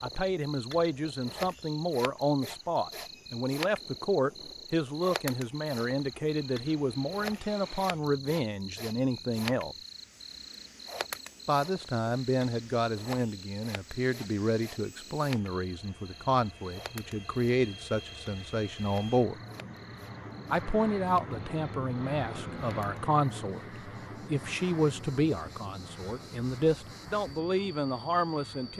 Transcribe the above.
I paid him his wages and something more on the spot, and when he left the court, his look and his manner indicated that he was more intent upon revenge than anything else. By this time, Ben had got his wind again and appeared to be ready to explain the reason for the conflict which had created such a sensation on board. I pointed out the tampering mask of our consort, if she was to be our consort, in the distance. Don't believe in the harmless intent